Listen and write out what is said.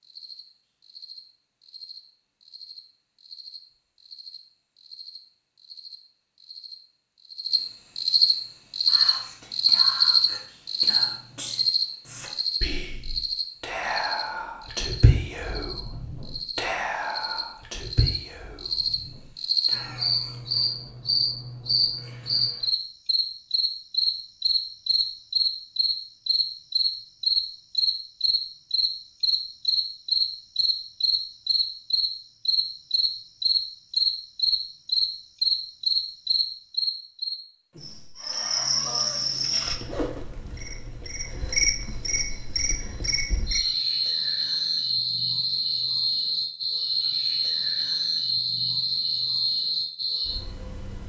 After dark, don't be dare to be you. Dare to be you.